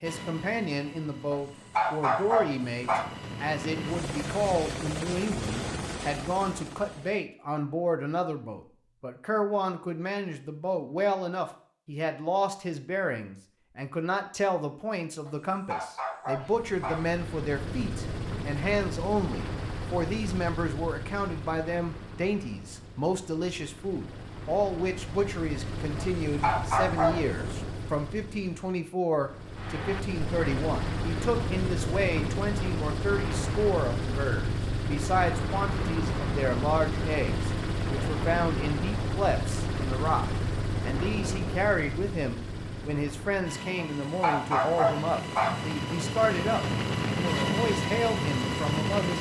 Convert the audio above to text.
his companion in the boat, or dory mate, as it would be called in New England, had gone to cut bait on board another boat. But Kirwan could manage the boat well enough. He had lost his bearings and could not tell the points of the compass. They butchered the men for their feet and hands only, for these members were accounted by them dainties, most delicious food, all which butcheries continued 7 years, from 1524 to 1531. He took in this way 20 or 30 score of the birds, besides quantities of their large eggs, which were found in deep clefts in the rock, and these he carried with him when his friends came in the morning to haul him up. He started up, and his voice hailed him from above his